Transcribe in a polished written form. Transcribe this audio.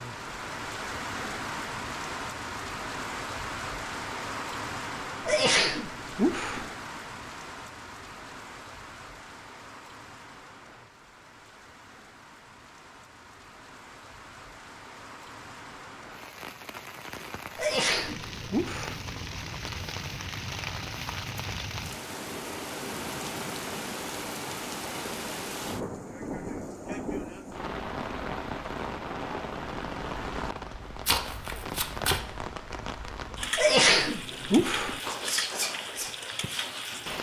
Ouf. Ouf. Ouf.